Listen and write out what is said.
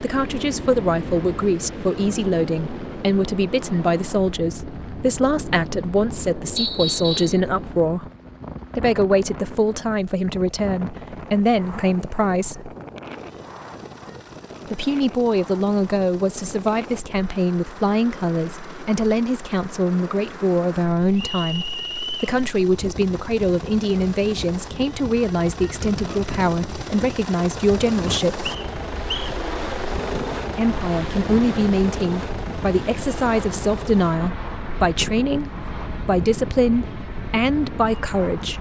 The cartridges for the rifle were greased for easy loading and were to be bitten by the soldiers. This last act at once set the sepoy soldiers in an uproar. The beggar waited the full time for him to return, and then claimed the prize. The puny boy of the long ago was to survive this campaign with flying colours and to lend his counsel in the great war of our own time. The country which has been the cradle of Indian invasions came to realize the extent of your power and recognized your generalship. Empire can only be maintained by the exercise of self-denial, by training, by discipline, and by courage.